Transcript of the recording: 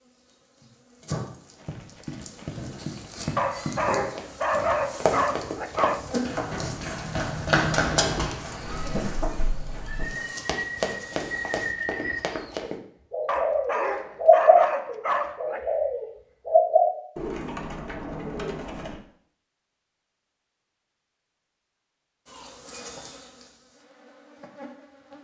(no speech)